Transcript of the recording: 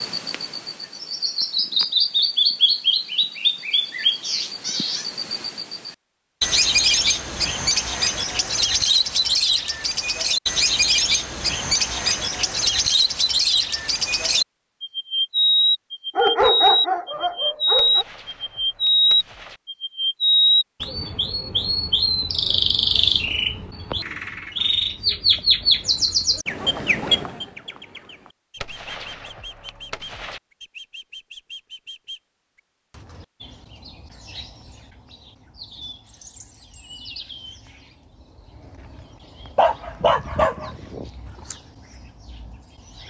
(no speech)